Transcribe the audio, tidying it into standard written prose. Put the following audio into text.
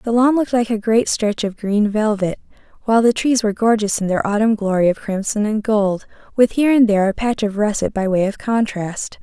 The lawn looked like a great stretch of green velvet, while the trees were gorgeous in their autumn glory of crimson and gold, with here and there a patch of russet by way of contrast.